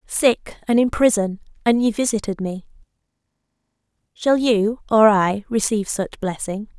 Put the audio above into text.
sick and in prison, and ye visited me. Shall you, or I, receive such blessing?